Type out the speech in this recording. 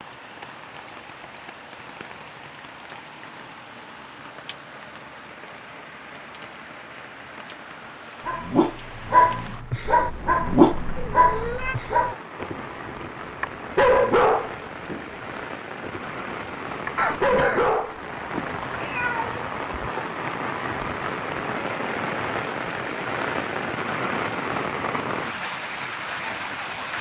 (no speech)